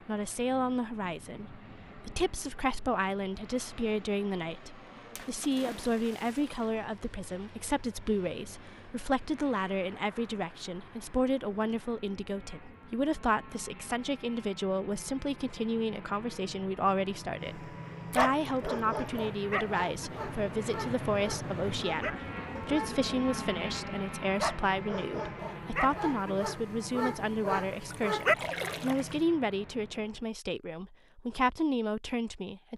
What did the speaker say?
not a sail on the horizon. The tips of Crespo Island had disappeared during the night. The sea, absorbing every color of the prism except its blue rays, reflected the latter in every direction and sported a wonderful indigo tint. You would have thought this eccentric individual was simply continuing a conversation we'd already started. But I hoped an opportunity would arise for a visit to the forests of Oceania. After its fishing was finished and its air supply renewed, I thought the Nautilus would resume its underwater excursion, and I was getting ready to return to my stateroom when Captain Nemo turned to me and